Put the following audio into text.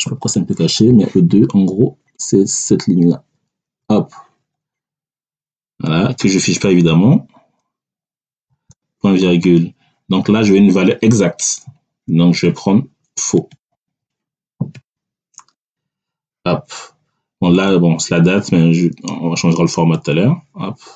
Après, c'est un peu caché, mais le 2, en gros, c'est cette ligne-là. Hop. Voilà, que je ne fiche pas évidemment. Point virgule. Donc là, je veux une valeur exacte. Donc, je vais prendre faux. Hop. Bon, là, bon, c'est la date, mais on changera le format tout à l'heure. Hop.